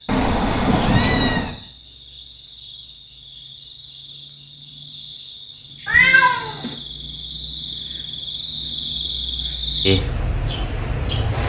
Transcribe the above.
Eh,